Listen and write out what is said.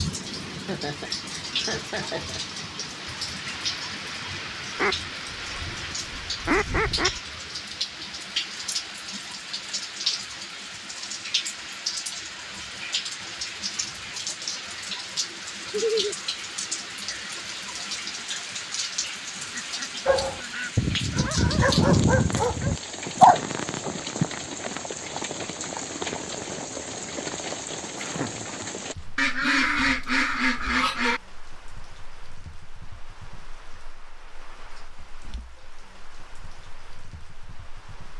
(no speech)